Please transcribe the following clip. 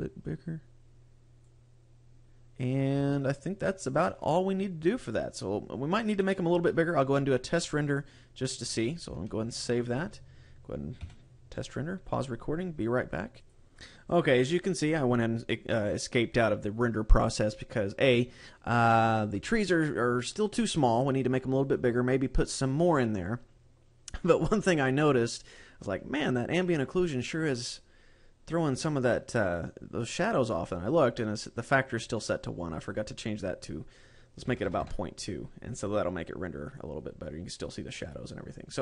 bit bigger. And I think that's about all we need to do for that. So we might need to make them a little bit bigger. I'll go ahead and do a test render just to see. So I'll go ahead and save that. Go ahead and test render, pause recording, be right back. Okay, as you can see, I went and escaped out of the render process because the trees are still too small. We need to make them a little bit bigger, maybe put some more in there. But one thing I noticed, I was like, man, that ambient occlusion sure is throwing some of that those shadows off. And I looked, and the factor is still set to 1. I forgot to change that to, let's make it about 0.2, and so that'll make it render a little bit better. You can still see the shadows and everything. So